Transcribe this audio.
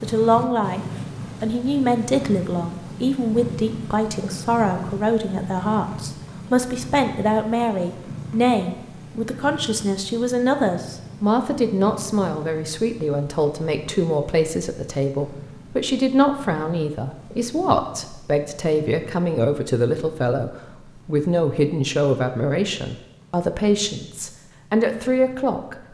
but a long life, and he knew men did live long, even with deep-biting sorrow corroding at their hearts, must be spent without Mary, nay, with the consciousness she was another's. Martha did not smile very sweetly when told to make 2 more places at the table, but she did not frown either. "Is what?" begged Tavia, coming over to the little fellow, with no hidden show of admiration. "Are the patients, and at 3 o'clock,